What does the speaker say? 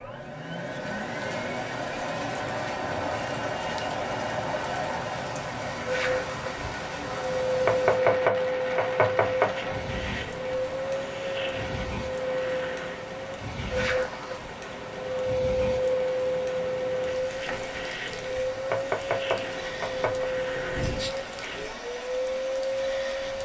(no speech)